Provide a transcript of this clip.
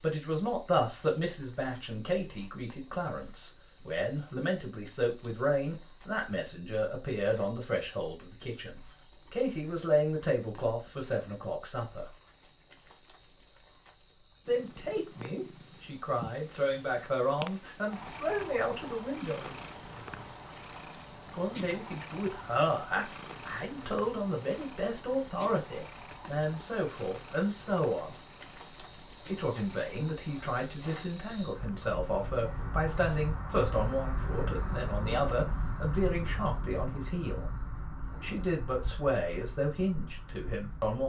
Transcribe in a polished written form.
But it was not thus that Mrs. Batch and Katy greeted Clarence, when, lamentably soaked with rain, that messenger appeared on the threshold of the kitchen. Katy was laying the tablecloth for 7 o'clock supper. "Then take me," she cried, throwing back her arms, "and throw me out of the window." "It wasn't anything to do with her. I'm told on the very best authority," and so forth and so on. It was in vain that he tried to disentangle himself of her by standing first on one foot and then on the other, and veering sharply on his heel. She did but sway as though hinged to him on one